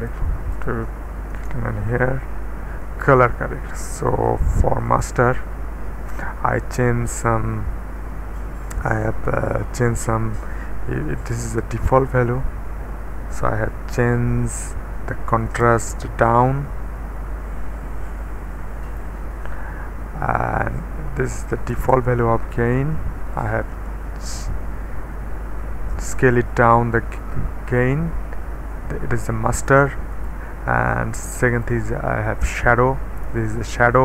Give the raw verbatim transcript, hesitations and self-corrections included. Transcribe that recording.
to come in here, color correct. So for master I change some, I have uh, changed some, this is the default value, so I have changed the contrast down, and this is the default value of gain. I have scale it down the gain, it is the master. And second is I have shadow, this is the shadow.